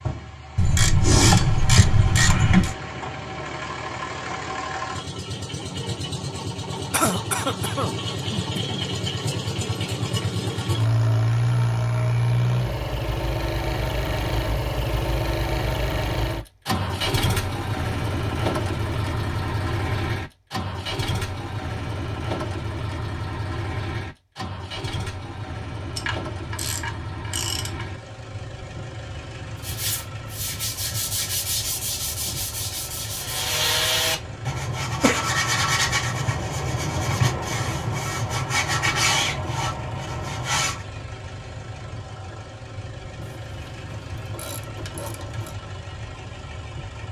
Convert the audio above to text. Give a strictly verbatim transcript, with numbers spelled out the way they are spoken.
(no speech)